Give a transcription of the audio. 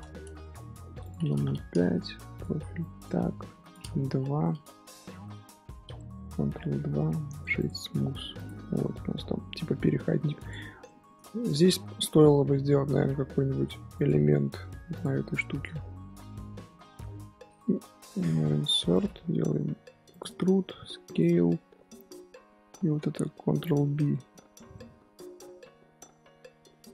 0,05, профиль так, 2, Ctrl-2, Shift Smooth. Вот у нас там типа переходник. Здесь стоило бы сделать, наверное, какой-нибудь элемент на этой штуке. Insert, делаем Extrude, Scale и вот это Ctrl-B.